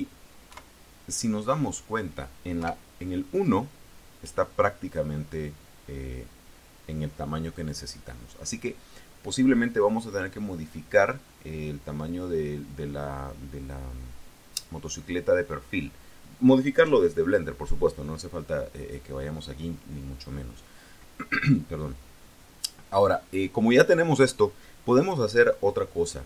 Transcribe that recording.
si nos damos cuenta, en el 1 está prácticamente en el tamaño que necesitamos. Así que posiblemente vamos a tener que modificar el tamaño de la motocicleta de perfil. Modificarlo desde Blender, por supuesto, no hace falta que vayamos aquí, ni mucho menos. Perdón. Ahora, como ya tenemos esto, podemos hacer otra cosa.